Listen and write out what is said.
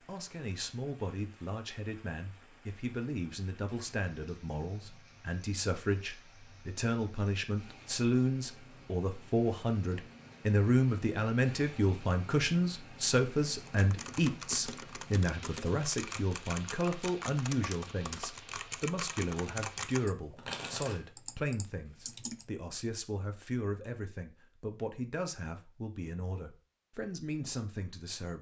Ask any small-bodied, large-headed man if he believes in the double standard of morals, anti-suffrage, eternal punishment, saloons, or the 400. In the room of the Alimentive you'll find cushions, sofas, and eats. In that of the Thoracic you'll find colourful, unusual things. The Muscular will have durable, solid, plain things. The Osseous will have fewer of everything, but what he does have will be in order. Friends mean something to the Cerebral.